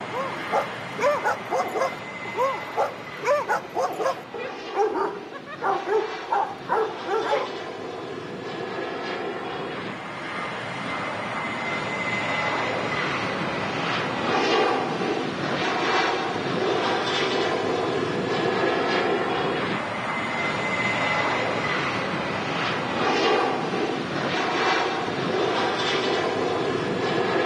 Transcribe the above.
(no speech)